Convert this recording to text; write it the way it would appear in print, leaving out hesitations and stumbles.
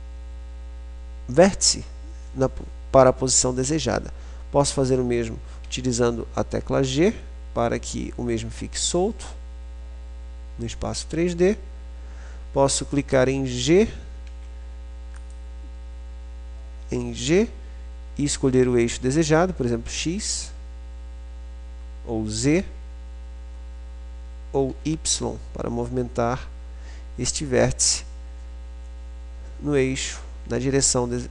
vértice para a posição desejada. Posso fazer o mesmo utilizando a tecla G, para que o mesmo fique solto no espaço 3D. Posso clicar em G e escolher o eixo desejado, por exemplo, X, ou Z, ou Y, para movimentar este vértice no eixo, na direção